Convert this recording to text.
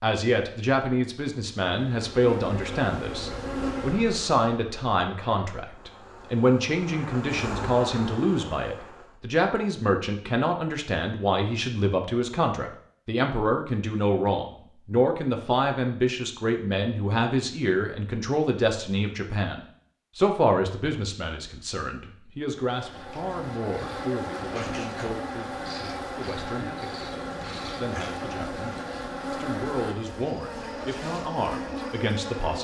As yet, the Japanese businessman has failed to understand this. When he has signed a time contract, and when changing conditions cause him to lose by it, the Japanese merchant cannot understand why he should live up to his contract. The emperor can do no wrong, nor can the 5 ambitious great men who have his ear and control the destiny of Japan. So far as the businessman is concerned, he has grasped far more clearly the Western code of business, the Western ethics, than has the Japanese. The Western world is warned, if not armed, against the possibility.